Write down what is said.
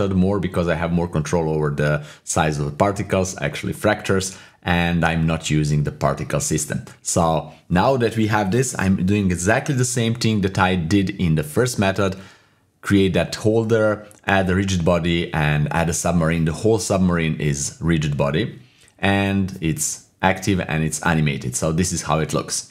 more because I have more control over the size of the particles, actually fractures, and I'm not using the particle system. So now that we have this, I'm doing exactly the same thing that I did in the first method. Create that holder, add a rigid body, and add a submarine. The whole submarine is rigid body, and it's active and it's animated. So this is how it looks.